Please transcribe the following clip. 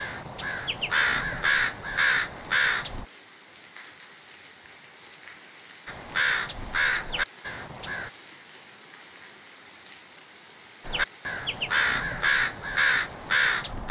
(no speech)